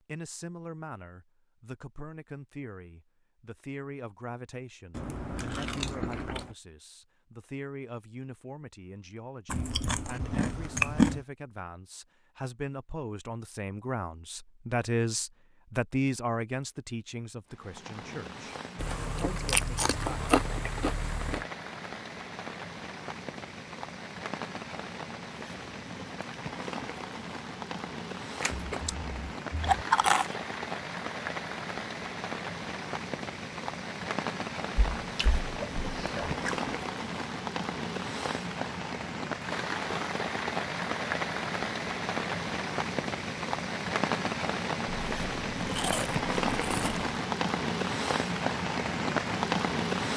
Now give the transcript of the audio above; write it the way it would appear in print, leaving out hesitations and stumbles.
In a similar manner, the Copernican theory, the theory of gravitation, the nebular hypothesis, the theory of uniformity in geology, and every scientific advance has been opposed on the same grounds. That is, that these are against the teachings of the Christian Church.